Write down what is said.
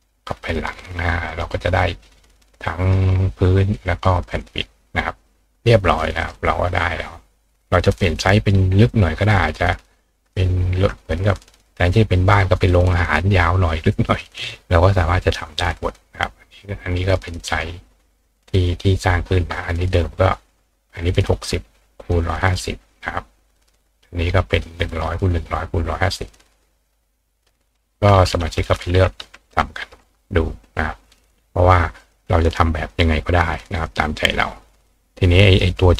กับแผ่นหลังเราก็จะได้ทั้งพื้นแล้วก็แผ่นปิดนะครับเรียบร้อยนะครับเราก็ได้แล้วเราจะเปลี่ยนไซส์เป็นลึกหน่อยก็ได้อาจจะเป็นเหมือนกับแทนที่เป็นบ้านก็เป็นโรงอาหารยาวหน่อยลึกหน่อยเราก็สามารถจะทำได้หมดนะครับอันนี้ก็เป็นไซส์ที่สร้างขึ้นนะอันนี้เดิมก็อันนี้เป็น60 คูณ 150นะครับอันนี้ก็เป็น100 คูณ 100 คูณ 150ก็สมาชิกก็ไปเลือกทำกันดูนะครับเพราะว่าเราจะทำแบบยังไงก็ได้นะครับตามใจเราทีนี้ไอตัว